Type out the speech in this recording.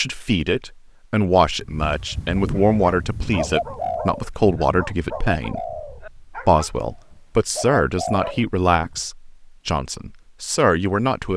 should feed it and wash it much, and with warm water to please it, not with cold water to give it pain. Boswell. But, sir, does not heat relax? Johnson. Sir, you are not to